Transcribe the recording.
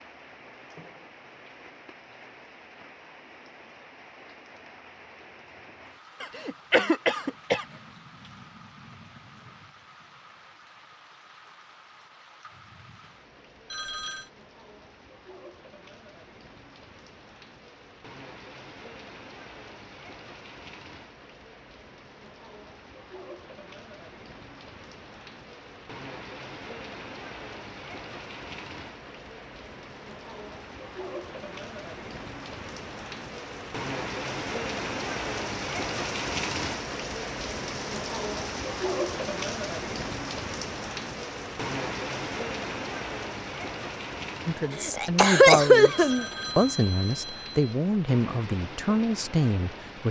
Buzz and Ernest, they warned him of the eternal stain